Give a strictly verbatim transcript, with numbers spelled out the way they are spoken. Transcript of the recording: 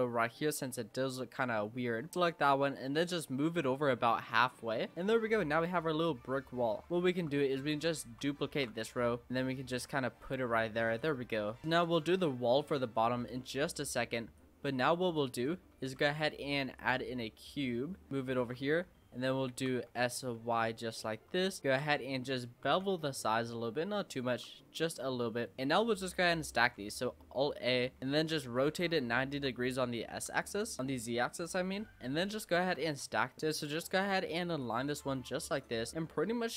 right here since it does look kind of weird. Select that one and then just move it over about halfway. And there we go. Now we have our little brick wall. What we can do is we can just duplicate this row and then we can just kind of put it right there. There we go. Now we'll do the wall for the bottom in just a second. But now what we'll do is go ahead and add in a cube. Move it over here. And then we'll do S Y just like this. Go ahead and just bevel the size a little bit. Not too much, just a little bit. And now we'll just go ahead and stack these. So Alt A. And then just rotate it ninety degrees on the S axis. On the Z axis, I mean. And then just go ahead and stack this. So just go ahead and align this one just like this. And pretty much